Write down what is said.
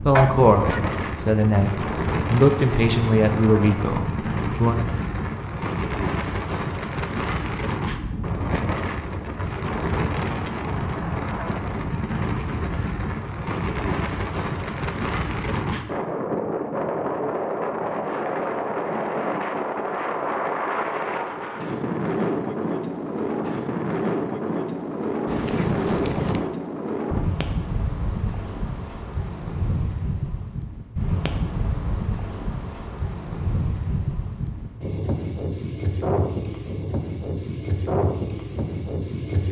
"Valancourt," said Annette, and looked impatiently at Ludovico,